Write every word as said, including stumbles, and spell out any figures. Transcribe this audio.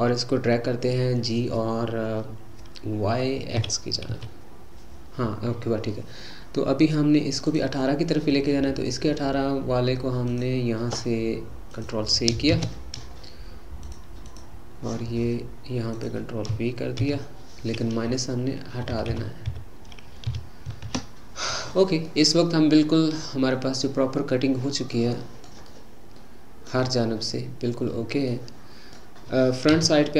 और इसको ड्रैग करते हैं जी और वाई एक्स की तरफ। हाँ ओके बात ठीक है। तो अभी हमने इसको भी अठारह की तरफ ही लेके जाना है, तो इसके अठारह वाले को हमने यहाँ से कंट्रोल से किया और ये यहाँ पे कंट्रोल वी कर दिया, लेकिन माइनस हमने हटा देना है। ओके okay, इस वक्त हम बिल्कुल हमारे पास जो प्रॉपर कटिंग हो चुकी है हर जानब से बिल्कुल ओके है। फ्रंट साइड पे